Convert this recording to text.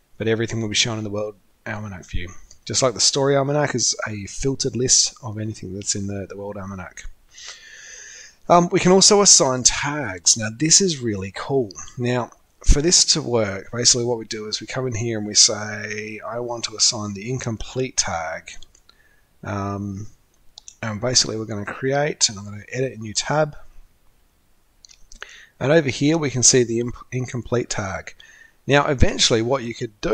but everything will be shown in the World Almanac view. Just like the Story Almanac is a filtered list of anything that's in the World Almanac. We can also assign tags. Now this is really cool. Now for this to work, basically what we do is we come in here and we say, I want to assign the incomplete tag. And basically we're going to create, and I'm going to edit a new tab. And over here we can see the incomplete tag. Now eventually what you could do